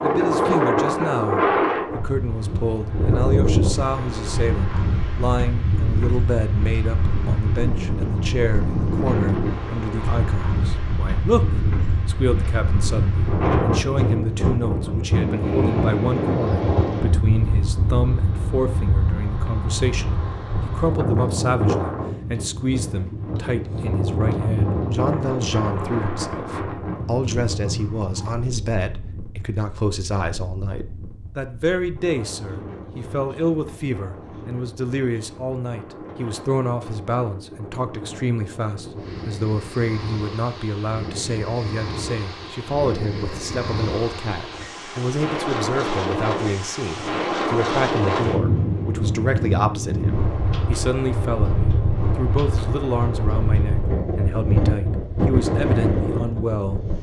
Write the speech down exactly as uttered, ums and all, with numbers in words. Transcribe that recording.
I bit his finger just now. The curtain was pulled, and Alyosha saw his assailant, lying on a little bed made up on the bench and the chair in the corner under the icons. "Why, look!" squealed the captain suddenly, and showing him the two notes which he had been holding by one corner between his thumb and forefinger during the conversation, he crumpled them up savagely and squeezed them tight in his right hand. Jean Valjean threw himself, all dressed as he was, on his bed, and could not close his eyes all night. That very day, sir, he fell ill with fever, and was delirious all night. He was thrown off his balance, and talked extremely fast, as though afraid he would not be allowed to say all he had to say. She followed him with the step of an old cat, and was able to observe him without being seen, through a crack in the door, which was directly opposite him. He suddenly fell on me, threw both his little arms around my neck, and held me tight. He was evidently unwell,